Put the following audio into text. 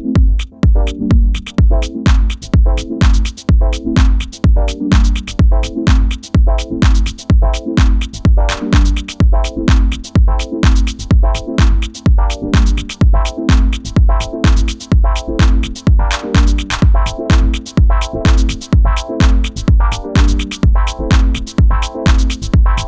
(no speech)